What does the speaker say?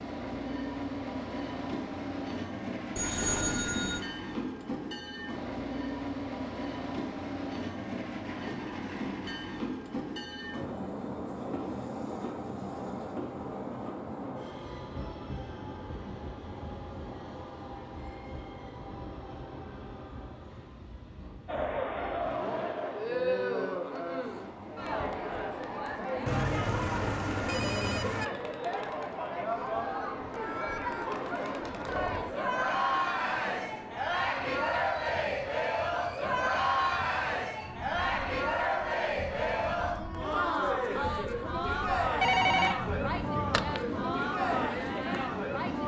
(no speech)